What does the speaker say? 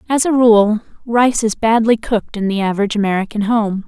As a rule, rice is badly cooked in the average American home.